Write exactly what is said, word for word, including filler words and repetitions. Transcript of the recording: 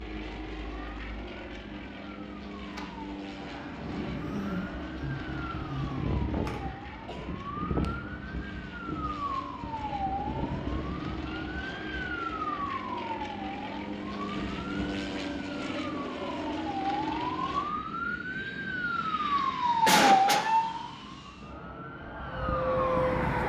(no speech)